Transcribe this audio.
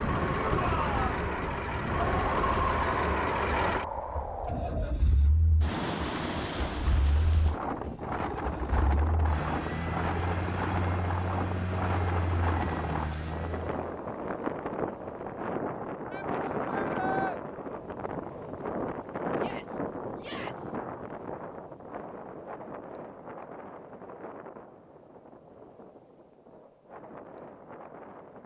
(no speech)